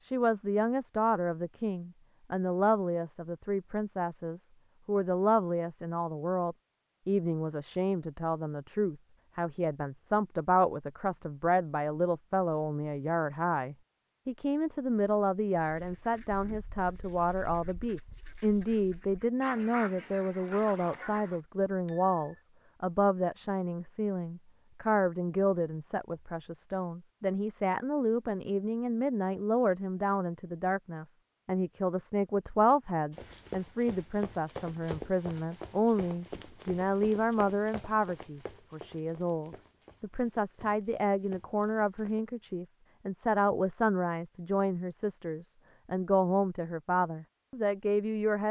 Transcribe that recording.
She was the youngest daughter of the king, and the loveliest of the 3 princesses, who were the loveliest in all the world. Evening was ashamed to tell them the truth, how he had been thumped about with a crust of bread by a little fellow only a yard high. He came into the middle of the yard and set down his tub to water all the beasts. Indeed, they did not know that there was a world outside those glittering walls, above that shining ceiling, carved and gilded and set with precious stones. Then he sat in the loop, and evening and midnight lowered him down into the darkness. And he killed a snake with 12 heads, and freed the princess from her imprisonment. Only, do not leave our mother in poverty, for she is old. The princess tied the egg in the corner of her handkerchief, and set out with sunrise to join her sisters, and go home to her father. That gave you your head